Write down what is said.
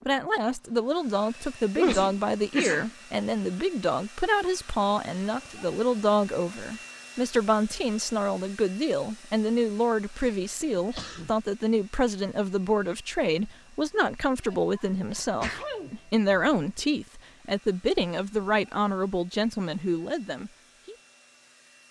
But at last, the little dog took the big dog by the ear, and then the big dog put out his paw and knocked the little dog over. Mr. Bonteen snarled a good deal, and the new Lord Privy Seal thought that the new president of the Board of Trade was not comfortable within himself. In their own teeth, at the bidding of the right honorable gentleman who led them,